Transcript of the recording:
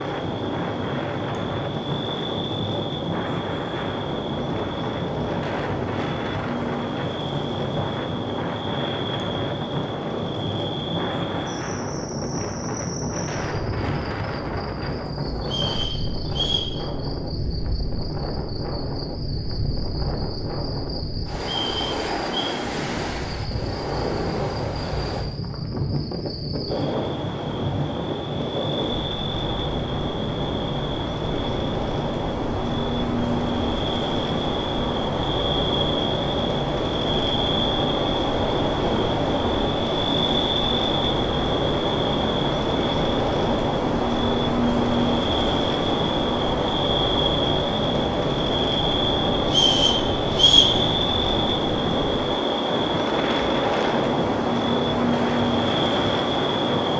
(no speech)